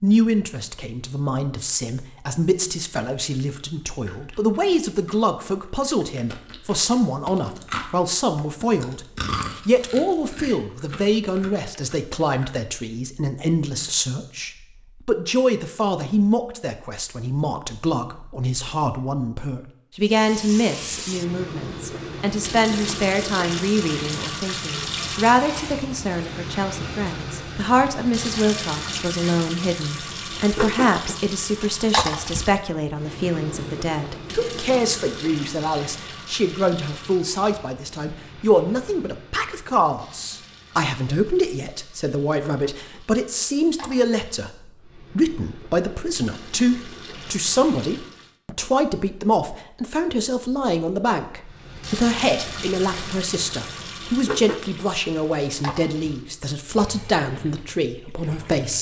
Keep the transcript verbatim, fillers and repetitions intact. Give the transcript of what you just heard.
New interest came to the mind of Sim, as midst his fellows he lived and toiled; But the ways of the Glug folk puzzled him, for some won honour, while some were foiled. Yet all were filled with a vague unrest as they climbed their trees in an endless search; But Joy the father he mocked their quest when he marked a Glug on his hard-won perch. She began to miss new movements, and to spend her spare time re-reading or thinking, rather to the concern of her Chelsea friends. The heart of Missus Wilcox was alone hidden, and perhaps it is superstitious to speculate on the feelings of the dead. "Who cares for you?" said Alice. She had grown to her full size by this time. "You're nothing but a pack of cards." "I haven't opened it yet," said the White Rabbit, "but it seems to be a letter, written by the prisoner to... to somebody." Tried to beat them off, and found herself lying on the bank, with her head in the lap of her sister, who was gently brushing away some dead leaves that had fluttered down from the tree upon her face.